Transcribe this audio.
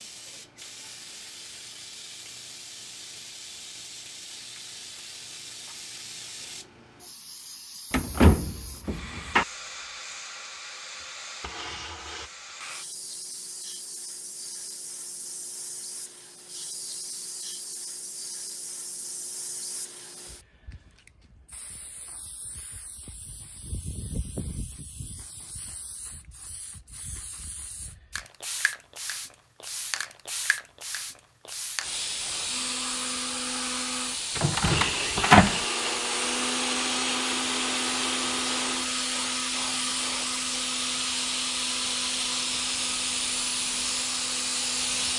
(no speech)